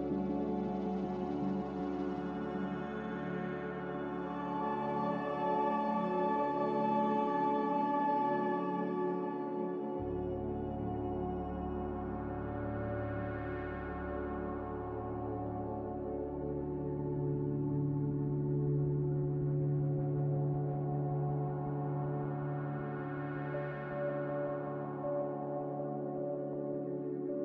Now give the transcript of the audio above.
(no speech)